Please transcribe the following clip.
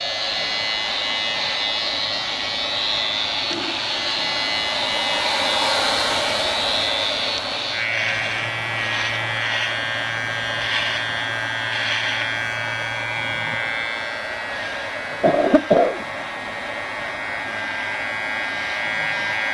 (no speech)